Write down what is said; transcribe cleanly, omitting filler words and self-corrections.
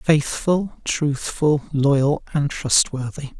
faithful, truthful, loyal, and trustworthy.